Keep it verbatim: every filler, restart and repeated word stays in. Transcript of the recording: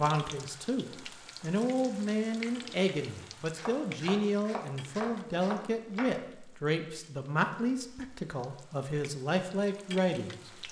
Crown Prince too, an old man in agony, but still genial and full of delicate wit, drapes the motley spectacle of his lifelike writings